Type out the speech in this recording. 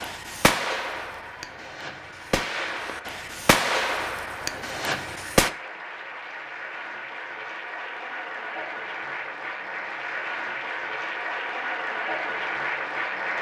(no speech)